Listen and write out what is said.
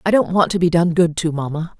I don't want to be done good to, Mama.